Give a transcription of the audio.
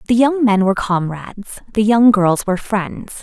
The young men were comrades, the young girls were friends.